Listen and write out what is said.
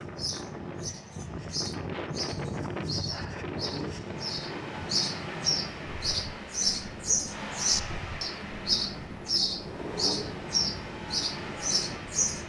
(no speech)